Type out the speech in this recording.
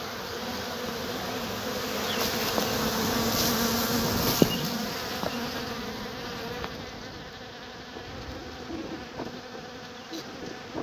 (no speech)